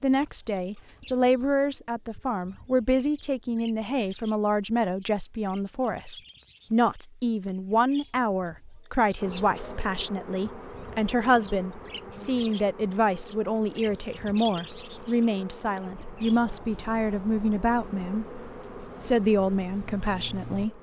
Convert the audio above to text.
The next day the labourers at the farm were busy taking in the hay from a large meadow just beyond the forest. "Not even 1 hour!" cried his wife passionately, and her husband, seeing that advice would only irritate her more, remained silent. "You must be tired of moving about, ma'am," said the old man compassionately.